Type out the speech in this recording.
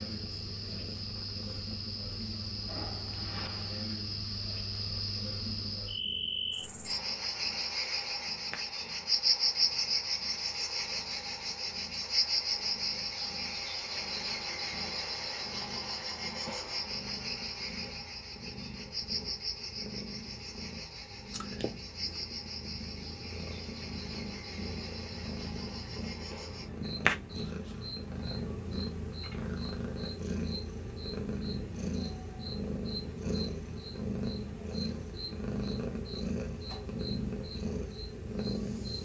(no speech)